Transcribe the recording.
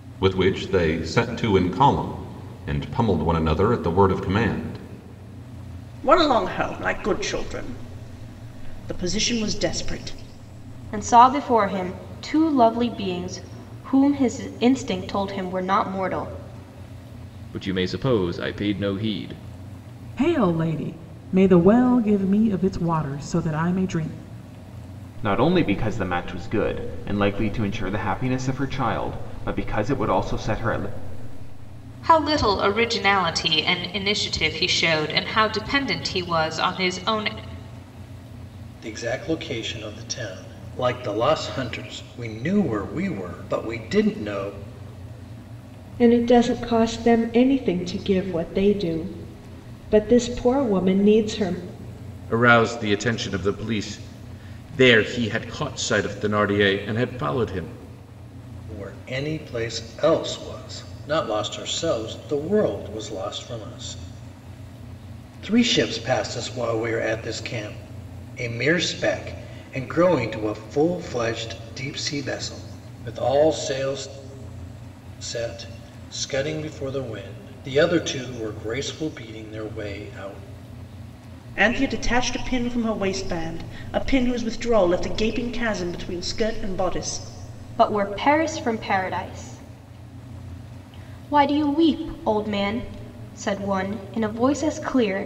with which they set to in column, and pummeled one another at the word of command. Run along home, like good children. The position was desperate. And saw before him 2 lovely beings, whom his instinct told him were not mortal. But you may suppose I paid no heed. Hail, lady! May the well give me of its waters, so that I may drink. Not only because the match was good, and likely to ensure the happiness of her child, but because it would also set her at How little originality and initiative he showed, and how dependent he was on his own. The exact location of the town. Like the lost hunters, we knew where we were, but we didn't know. And it doesn't cost them anything to give what they do. But this poor woman needs her. Aroused the attention of the police. There he had caught sight of Thénardier and had followed him. Where any place else was. Not lost ourselves, the world was lost from us. 3 ships passed us while we were at this camp. A mere speck, and growing to a full-fledged deep-sea vessel, with all sails set, scudding before the wind. The other 2 were graceful beating their way out. Anthea detached a pin from her waistband, a pin whose withdrawal left a gaping chasm between skirt and bodice. But we're Paris from paradise. Why do you weep, old man? Said one, in a voice as clear